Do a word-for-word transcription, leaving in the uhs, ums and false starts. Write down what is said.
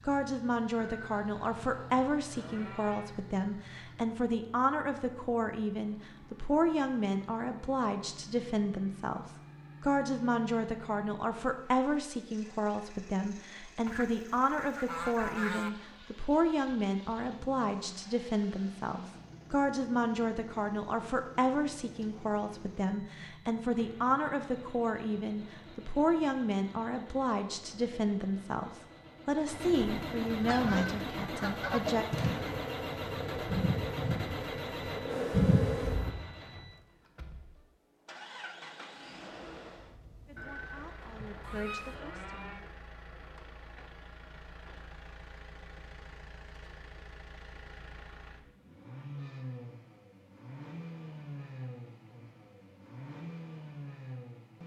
Guards of Monjour the Cardinal are forever seeking quarrels with them, and for the honor of the corps even, the poor young men are obliged to defend themselves. Guards of Monjour the Cardinal are forever seeking quarrels with them, and for the honor of the corps even, the poor young men are obliged to defend themselves. Guards of Monjour the Cardinal are forever seeking quarrels with them, and for the honor of the corps even, the poor young men are obliged to defend themselves. Let us see, for you know, my dear Captain, object. Could work out all your courage the first time.